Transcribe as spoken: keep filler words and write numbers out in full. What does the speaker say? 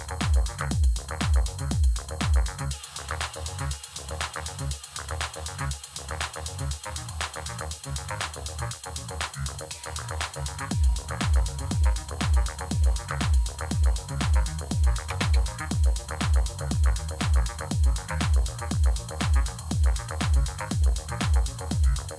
(no speech)